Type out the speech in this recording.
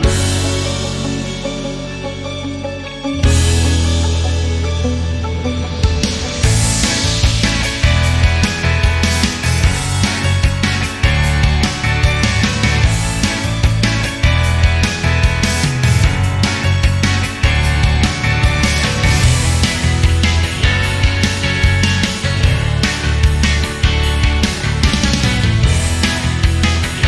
(no speech)